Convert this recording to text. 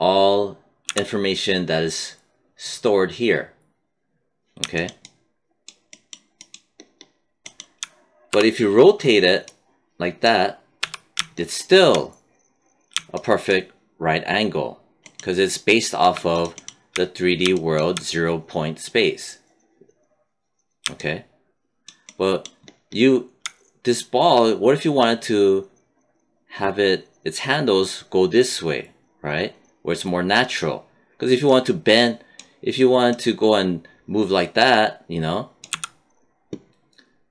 all information that is stored here. Okay. But if you rotate it like that, it's still a perfect right angle because it's based off of the 3D world 0-point space. Okay. Well, this ball, what if you wanted to have its handles go this way, right? Where it's more natural. Because if you want to bend, if you want to go and move like that, you know,